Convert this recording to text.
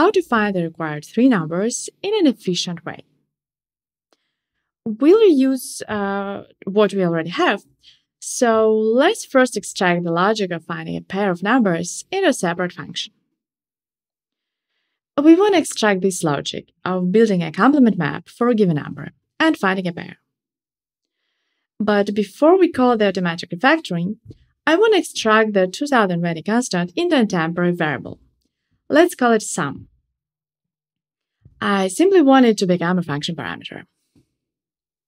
How to find the required 3 numbers in an efficient way. We'll use what we already have. So let's first extract the logic of finding a pair of numbers in a separate function. We want to extract this logic of building a complement map for a given number and finding a pair. But before we call the automatic refactoring, I want to extract the 2020 constant into a temporary variable. Let's call it sum. I simply want it to become a function parameter.